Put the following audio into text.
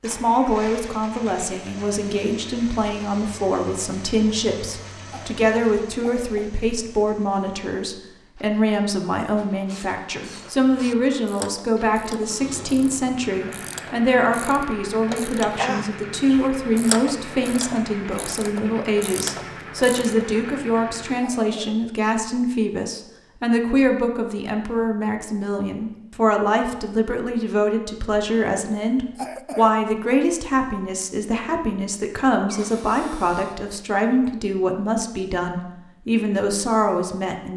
The small boy was convalescing and was engaged in playing on the floor with some tin chips, together with 2 or 3 pasteboard monitors and rams of my own manufacture. Some of the originals go back to the 16th century, and there are copies or reproductions of the 2 or 3 most famous hunting books of the Middle Ages, such as the Duke of York's translation of Gaston Phoebus and the queer book of the Emperor Maximilian. For a life deliberately devoted to pleasure as an end? Why, the greatest happiness is the happiness that comes as a byproduct of striving to do what must be done, even though sorrow is met in